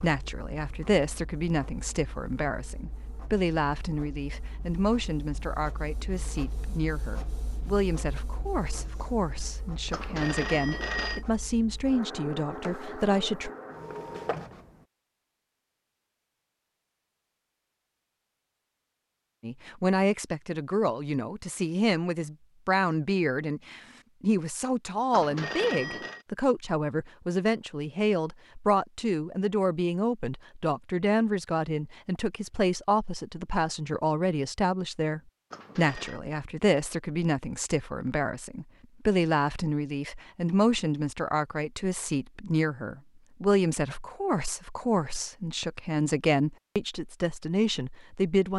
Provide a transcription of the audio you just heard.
Naturally, after this, there could be nothing stiff or embarrassing. Billy laughed in relief and motioned Mr. Arkwright to a seat near her. William said, of course, and shook hands again. It must seem strange to you, Doctor, that I should when I expected a girl, you know, to see him with his brown beard, and he was so tall and big. The coach, however, was eventually hailed, brought to, and the door being opened, Dr. Danvers got in and took his place opposite to the passenger already established there. Naturally, after this, there could be nothing stiff or embarrassing. Billy laughed in relief and motioned Mr. Arkwright to a seat near her. William said, of course, and shook hands again. Reached its destination, they bid one